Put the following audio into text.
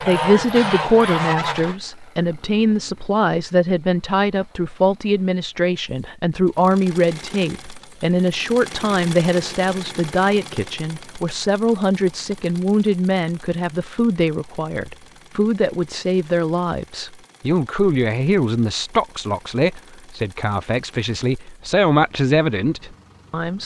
They visited the quartermasters and obtained the supplies that had been tied up through faulty administration and through army red tape, and in a short time they had established a diet kitchen where several hundred sick and wounded men could have the food they required, food that would save their lives. "You'll cool your heels in the stocks, Locksley," said Carfax viciously. "So much is evident."